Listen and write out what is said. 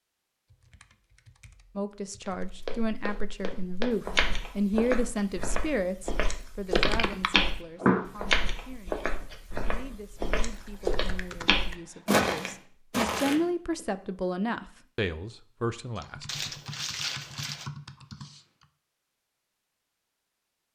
Smoke discharged through an aperture in the roof, and here the scent of spirits, for the traveling smugglers, constantly hearing it, made this made people familiar with the use of bubbles, is generally perceptible enough. Sales, first and last.